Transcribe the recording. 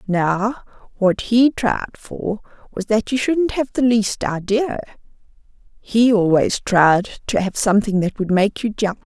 Now, what he tried for was that you shouldn't have the least idea. He always tried to have something that would make you jump.